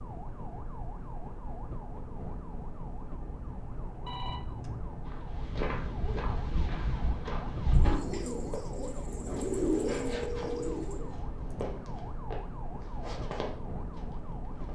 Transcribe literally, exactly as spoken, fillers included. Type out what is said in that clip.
(no speech)